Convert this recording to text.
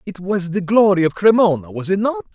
It was the glory of Cremona, was it not?